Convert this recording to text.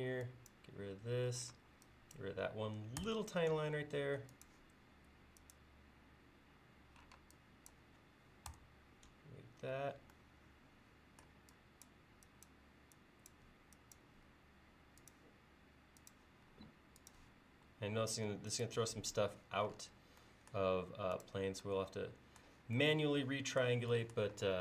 here, get rid of this, get rid of that one little tiny line right there. Like that. And notice this is going to throw some stuff out of plane, so we'll have to manually re-triangulate, but